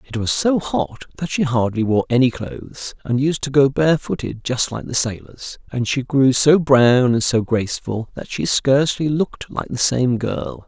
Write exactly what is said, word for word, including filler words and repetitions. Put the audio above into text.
It was so hot that she hardly wore any clothes and used to go barefooted just like the sailors, and she grew so brown and so graceful that she scarcely looked like the same girl.